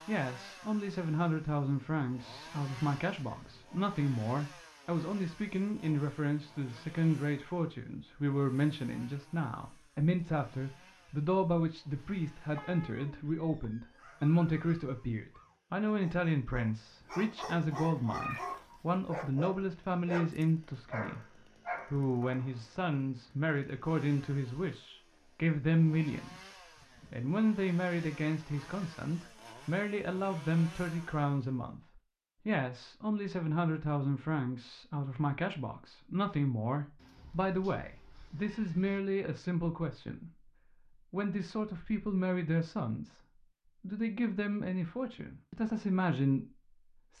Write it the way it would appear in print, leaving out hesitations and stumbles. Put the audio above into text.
Yes, only 700,000 francs out of my cash box, nothing more. I was only speaking in reference to the second-rate fortunes we were mentioning just now. A minute after, the door by which the priest had entered reopened, and Monte Cristo appeared. I know an Italian prince, rich as a gold mine, one of the noblest families in Tuscany, who, when his sons married according to his wish, gave them millions, and when they married against his consent, merely allowed them 30 crowns a month. Yes, only 700,000 francs out of my cash box, nothing more. By the way, this is merely a simple question. When this sort of people marry their sons, do they give them any fortune? Let us imagine